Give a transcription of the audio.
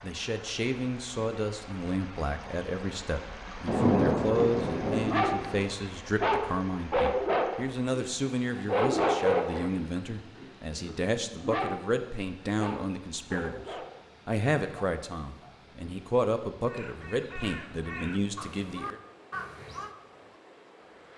They shed shavings, sawdust, and lamp black at every step, and from their clothes and hands and faces dripped the carmine paint. "Here's another souvenir of your visit," shouted the young inventor, as he dashed the bucket of red paint down on the conspirators. "I have it," cried Tom, and he caught up a bucket of red paint that had been used to give the